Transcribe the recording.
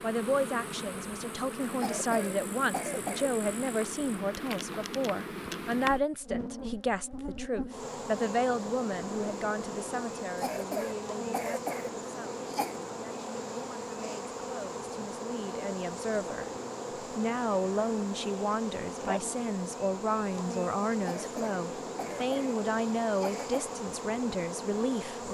By the boy's actions, Mr. Tulkinghorn decided at once that Joe had never seen Hortense before. On that instant, he guessed the truth, that the veiled woman who had gone to the cemetery was really Lady Bertha herself, and that she had worn her maid's clothes to mislead any observer. Now lone she wanders by Sens or Rhines or Arno's flow. Fain would I know if distance renders relief